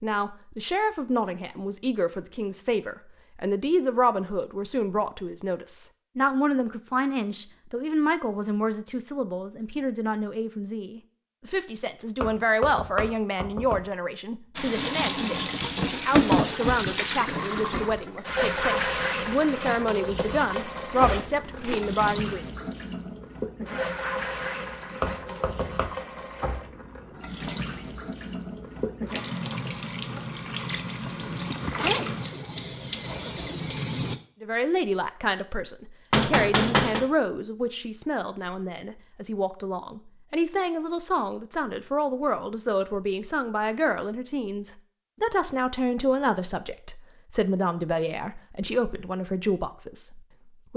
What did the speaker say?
Now the Sheriff of Nottingham was eager for the king's favour, and the deeds of Robin Hood were soon brought to his notice. Not one of them could fly an inch, though even Michael was in words of 2 syllables, and Peter did not know A from Z. 50 cents is doing very well for a young man in your generation. Is a demand condition. Outlaws surrounded the chapel in which the wedding was to take place, and when the ceremony was begun, Robin stepped between the bride and groom. A very ladylike kind of person, and carried in his hand a rose, of which he smelled now and then as he walked along, and he sang a little song that sounded for all the world as though it were being sung by a girl in her teens. "Let us now turn to another subject," said Madame de Belliere, and she opened one of her jewel boxes.